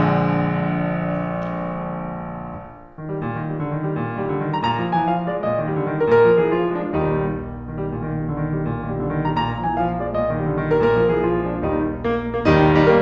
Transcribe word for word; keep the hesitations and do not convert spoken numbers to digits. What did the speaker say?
(no speech)